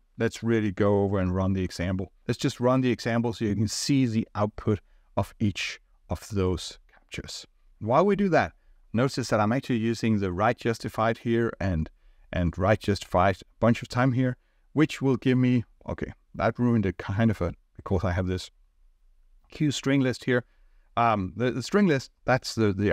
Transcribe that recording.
let's really go over and run the example. Let's just run the example so you can see the output of each of those captures. While we do that, notice that I'm actually using the write justified here and write justified a bunch of time here, which will give me, okay, that ruined it kind of because I have this Q string list here. The string list, that's the